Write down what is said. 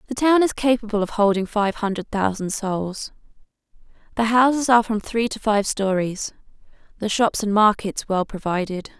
The town is capable of holding 500,000 souls. The houses are from 3 to 5 stories. The shops and markets well provided.